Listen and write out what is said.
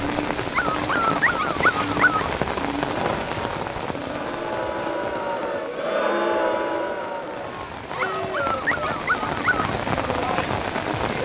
(no speech)